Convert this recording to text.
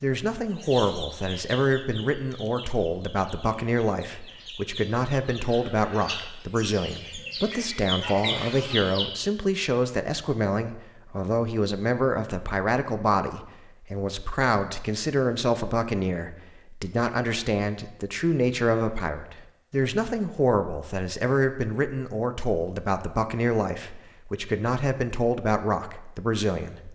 There's nothing horrible that has ever been written or told about the Buccaneer life which could not have been told about Rock, the Brazilian. But this downfall of a hero simply shows that Esquemeling, although he was a member of the piratical body and was proud to consider himself a buccaneer, did not understand the true nature of a pirate. There's nothing horrible that has ever been written or told about the Buccaneer life which could not have been told about Rock, the Brazilian.